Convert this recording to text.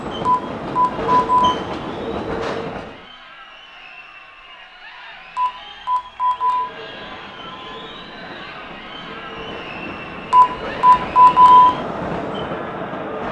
(no speech)